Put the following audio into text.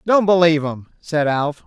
Don't believe him, said Alf.